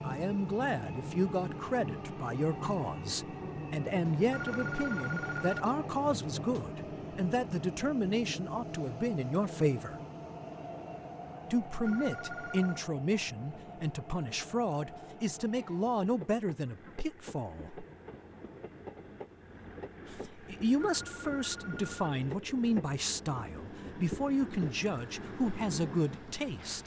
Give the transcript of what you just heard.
I am glad if you got credit by your cause, and am yet of opinion that our cause was good, and that the determination ought to have been in your favor. To permit intromission and to punish fraud is to make law no better than a pitfall. You must first define what you mean by style before you can judge who has a good taste.